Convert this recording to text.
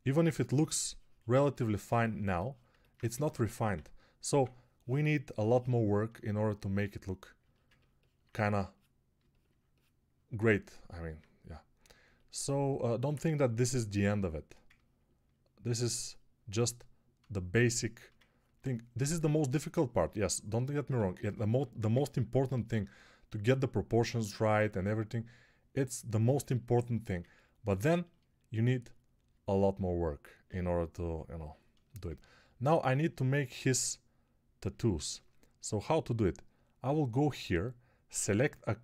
Even if it looks relatively fine now, it's not refined. So we need a lot more work in order to make it look kinda great. I mean, yeah. So don't think that this is the end of it. This is just the basic thing. This is the most difficult part. Yes, don't get me wrong. The most important thing to get the proportions right and everything, it's the most important thing. But then you need a lot more work in order to, you know, do it. Now I need to make his tattoos. So how to do it? I will go here, select a